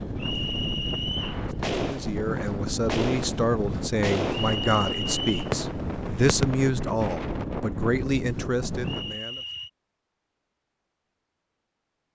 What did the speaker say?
He stopped in his ear and was suddenly startled, saying, "My God, it speaks!" This amused all, but greatly interested the man of